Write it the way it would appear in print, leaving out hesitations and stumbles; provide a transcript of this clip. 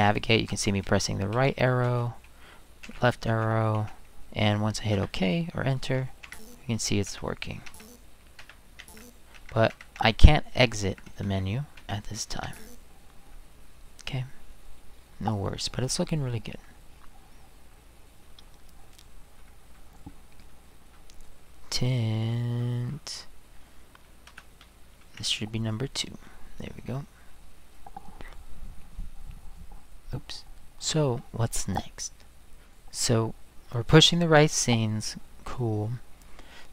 navigate, you can see me pressing the right arrow, left arrow, and once I hit OK or enter, you can see it's working. But I can't exit the menu at this time. Okay, no worries, but it's looking really good. Tint. This should be number 2. There we go. Oops. So what's next? So we're pushing the right scenes. Cool.